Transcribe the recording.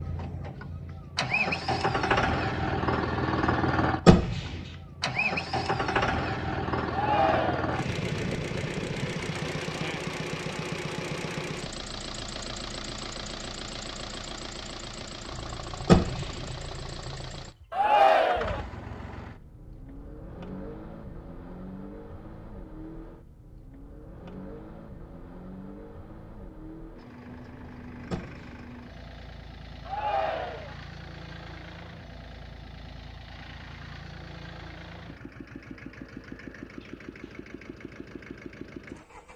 (no speech)